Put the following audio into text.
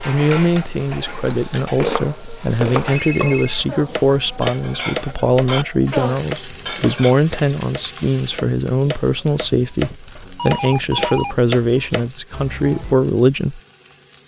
O'Neill maintained his credit in Ulster, and having entered into a secret correspondence with the parliamentary generals, was more intent on schemes for his own personal safety than anxious for the preservation of his country or religion.